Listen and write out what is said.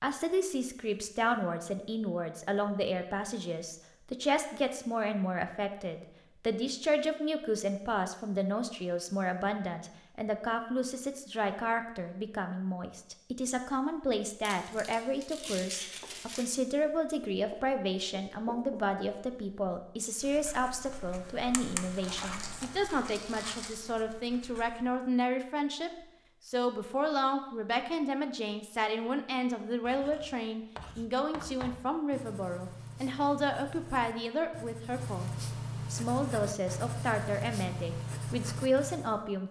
As the disease creeps downwards and inwards along the air passages, the chest gets more and more affected. The discharge of mucus and pus from the nostrils more abundant, and the cough loses its dry character, becoming moist. It is a commonplace that, wherever it occurs, a considerable degree of privation among the body of the people is a serious obstacle to any innovation. It does not take much of this sort of thing to wreck an ordinary friendship. So, before long, Rebecca and Emma Jane sat in one end of the railway train in going to and from Riverboro, and Huldah occupied the other with her paws. Small doses of tartar emetic, with squills and opium